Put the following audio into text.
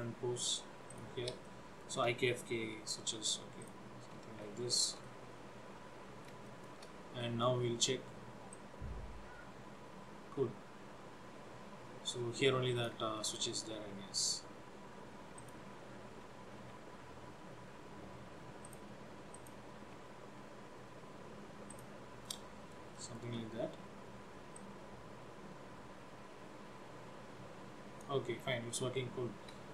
and post here. So IKFK switches, okay, something like this. And now we'll check. Cool. So here only that switch is there, I guess. Something like that. Okay, fine, it's working. Cool.